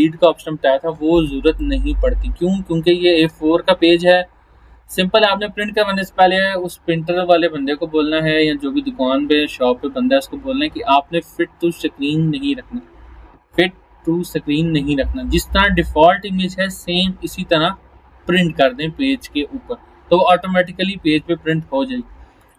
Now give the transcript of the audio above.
Read का option बताया था वो ज़रूरत नहीं पड़ती। क्यों? क्योंकि ये A4 का पेज है, सिंपल आपने प्रिंट करवाने से पहले उस प्रिंटर वाले बंदे को बोलना है या जो भी दुकान पे शॉप पे बंदा है उसको बोलना है कि आपने फिट टू स्क्रीन नहीं रखना, फिट टू स्क्रीन नहीं रखना। जिस तरह डिफ़ॉल्ट इमेज है सेम इसी तरह प्रिंट कर दें पेज के ऊपर, तो ऑटोमेटिकली पेज पे प्रिंट हो जाएगी।